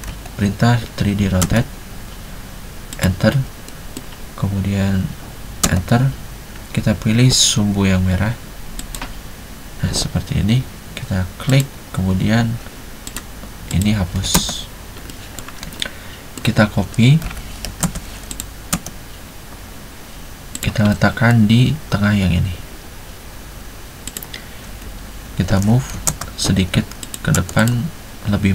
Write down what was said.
perintah 3D rotate, enter, kemudian enter, kita pilih sumbu yang merah. Nah, seperti ini, kita klik, kemudian ini hapus. Kita copy, kita letakkan di tengah yang ini. Kita move sedikit ke depan lebih